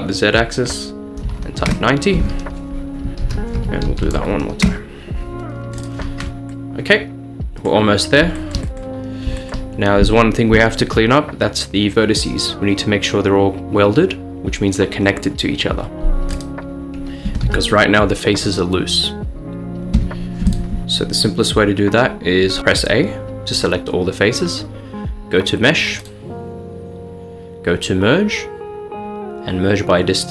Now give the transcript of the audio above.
the Z-axis and type 90, and we'll do that one more time. Okay, we're almost there. Now there's one thing we have to clean up, that's the vertices. We need to make sure they're all welded, which means they're connected to each other. Because right now the faces are loose. So the simplest way to do that is press A to select all the faces, go to Mesh, go to Merge, and merge by distance.